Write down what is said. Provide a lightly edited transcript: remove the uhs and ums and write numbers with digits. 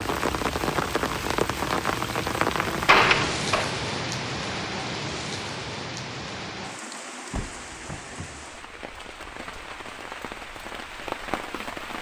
(no speech)